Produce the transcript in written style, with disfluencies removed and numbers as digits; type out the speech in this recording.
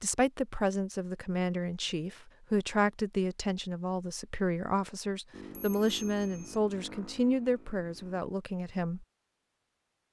Despite the presence of the commander-in-chief, who attracted the attention of all the superior officers, the militiamen and soldiers continued their prayers without looking at him.